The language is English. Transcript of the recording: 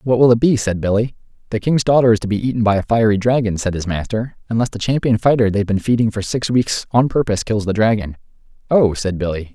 "What will it be?" said Billy. "The king's daughter is to be eaten by a fiery dragon," said his master, "unless the champion fighter they've been feeding for 6 weeks on purpose kills the dragon." "Oh," said Billy,